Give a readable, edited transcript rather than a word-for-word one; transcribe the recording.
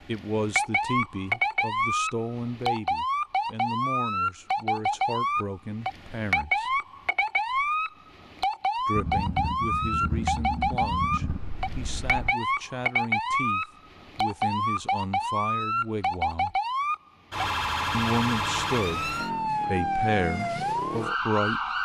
It was the teepee of the stolen baby, and the mourners were its heartbroken parents. Dripping with his recent plunge, he sat with chattering teeth within his unfired wigwam. And one stood, a pair of bright